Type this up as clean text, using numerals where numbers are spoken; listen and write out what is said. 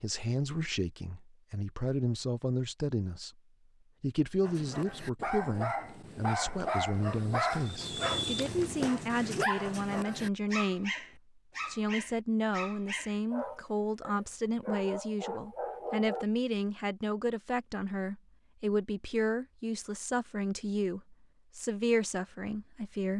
His hands were shaking, and he prided himself on their steadiness. He could feel that his lips were quivering, and the sweat was running down his face. You didn't seem agitated when I mentioned your name. She only said no in the same cold, obstinate way as usual. And if the meeting had no good effect on her, it would be pure, useless suffering to you. Severe suffering, I fear.